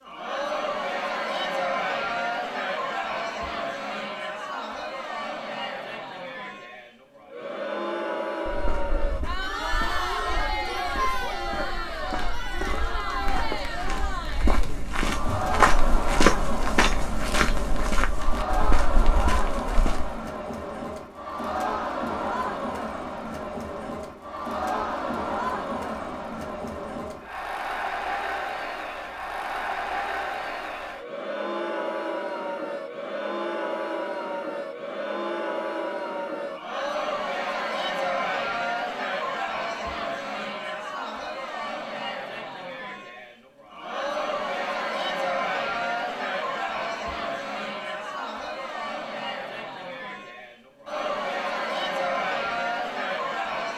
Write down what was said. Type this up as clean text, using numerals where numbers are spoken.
(no speech)